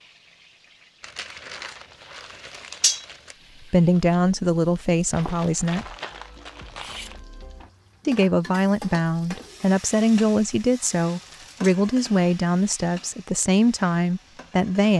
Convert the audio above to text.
Bending down to the little face on Polly's neck, he gave a violent bound, and upsetting Joel as he did so, wriggled his way down the steps at the same time that Van